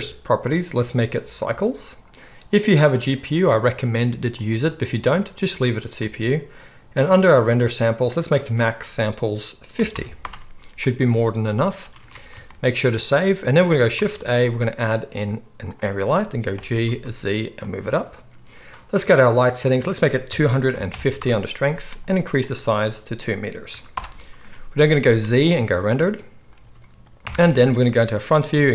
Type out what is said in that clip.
properties, let's make it cycles. If you have a GPU, I recommend that you use it. But if you don't, just leave it at CPU. And under our render samples, let's make the max samples 50. Should be more than enough. Make sure to save, and then we're gonna go Shift A, we're gonna add in an area light and go G, Z, and move it up. Let's go to our light settings. Let's make it 250 under strength and increase the size to 2 meters. We're then gonna go Z and go rendered. And then we're gonna go into our front view